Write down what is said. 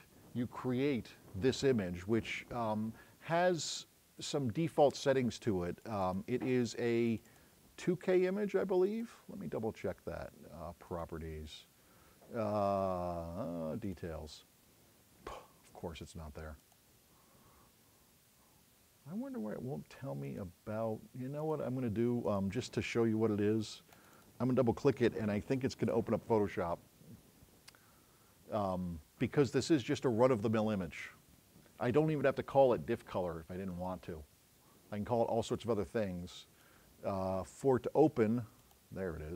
you create this image, which has some default settings to it. It is a 2K image, I believe. Let me double check that. Properties. Details. Of course it's not there. I wonder why it won't tell me about, you know what I'm going to do, just to show you what it is. I'm going to double click it, and I think it's going to open up Photoshop. Because this is just a run-of-the-mill image. I don't even have to call it diff color if I didn't want to. I can call it all sorts of other things. For it to open, there it is.